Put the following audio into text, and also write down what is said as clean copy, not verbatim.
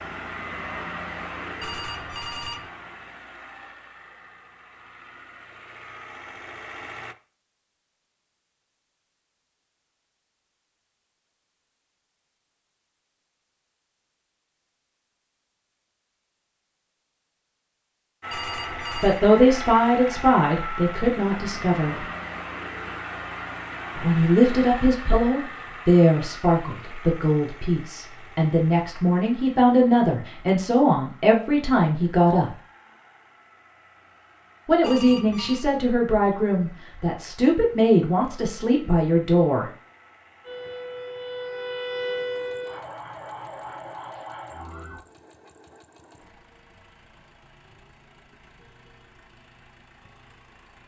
But though they spied and spied, they could not discover it. When he lifted up his pillow, there sparkled the gold piece, and the next morning he found another, and so on every time he got up. When it was evening, she said to her bridegroom, "That stupid maid wants to sleep by your door."